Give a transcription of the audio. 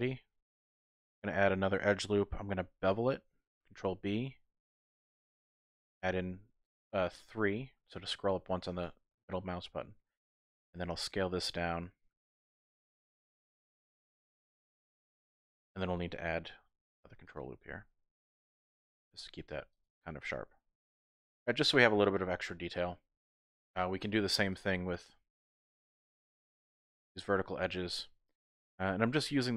I'm going to add another edge loop. I'm going to bevel it, Control B, add in 3, so to scroll up once on the middle mouse button. And then I'll scale this down. And then we'll need to add another control loop here, just to keep that kind of sharp. Just so we have a little bit of extra detail. We can do the same thing with these vertical edges. And I'm just using